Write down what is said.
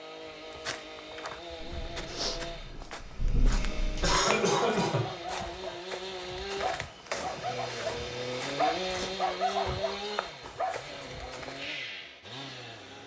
(no speech)